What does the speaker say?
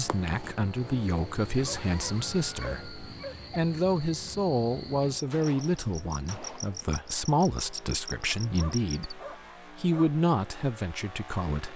his neck under the yoke of his handsome sister, and though his soul was a very little one, of the smallest description indeed, he would not have ventured to call it